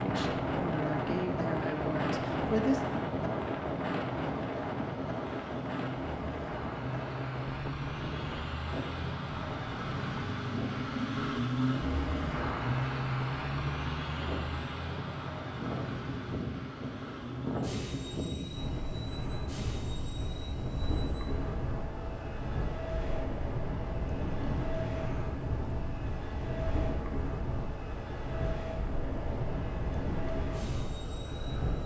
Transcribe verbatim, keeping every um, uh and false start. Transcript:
Oh yeah, game that I want. For this,